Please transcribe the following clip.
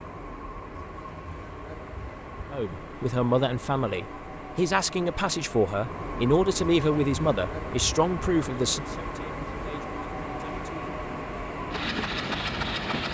home with her mother and family. His asking a passage for her in order to leave her with his mother is strong proof of the sincerity of his engagement.